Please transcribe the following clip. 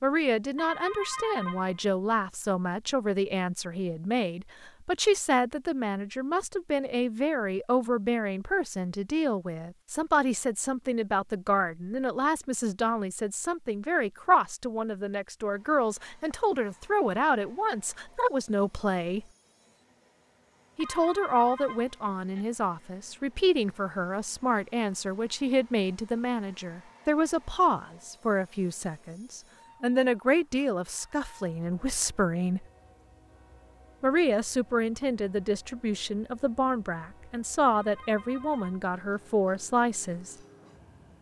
Maria did not understand why Joe laughed so much over the answer he had made, but she said that the manager must have been a very overbearing person to deal with. Somebody said something about the garden, and at last Mrs. Donnelly said something very cross to one of the next-door girls and told her to throw it out at once. That was no play. He told her all that went on in his office, repeating for her a smart answer which he had made to the manager. There was a pause for a few seconds, and then a great deal of scuffling and whispering. Maria superintended the distribution of the barmbrack and saw that every woman got her 4 slices.